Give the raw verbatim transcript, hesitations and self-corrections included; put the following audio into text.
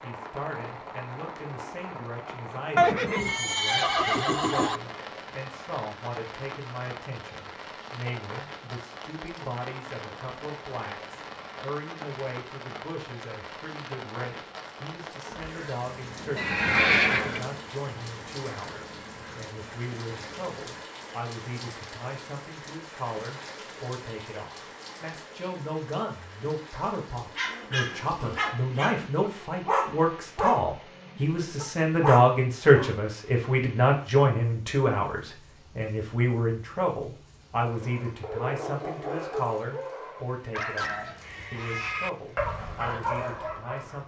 He started and looked in the same direction as I did, which was west down the gully, and saw what had taken my attention, namely, the stooping bodies of a couple of blacks hurrying away through the bushes at a pretty good rate. He was to send the dog in search of me if I did not join him in two hours, and if we were in trouble I was either to tie something to his collar or take it off. "Mass Joe no gun, no powder puff, no chopper, no knife, no fight works 'tall." He was to send the dog in search of us if we did not join him in two hours, and if we were in trouble I was either to tie something to his collar or take it off.